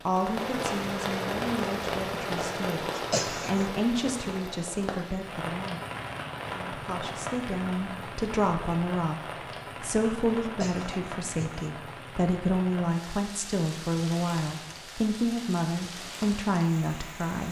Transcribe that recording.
All he could see was a lonely ledge where the tree stood, and anxious to reach a safer bed for the night, cautiously down to drop on the rock, so full of gratitude for safety that he could only lie quite still for a little while, thinking of Mother and trying not to cry.